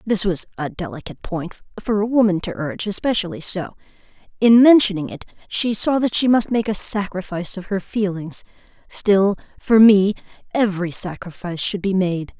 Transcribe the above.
This was a delicate point for a woman to urge, especially so. In mentioning it, she saw that she must make a sacrifice of her feelings. Still, for me, every sacrifice should be made.